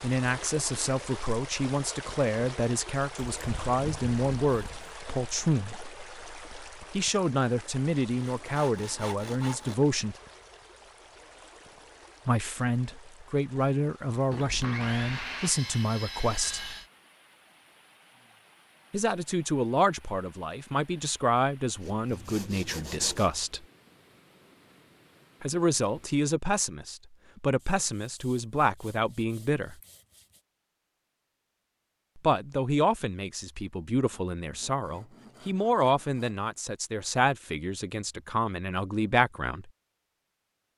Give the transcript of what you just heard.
In an access of self-reproach, he once declared that his character was comprised in one word, poltroon. He showed neither timidity nor cowardice, however, in his devotion. My friend, great writer of our Russian land, listen to my request. His attitude to a large part of life might be described as one of good-natured disgust. As a result, he is a pessimist, but a pessimist who is black without being bitter. But, though he often makes his people beautiful in their sorrow, he more often than not sets their sad figures against a common and ugly background.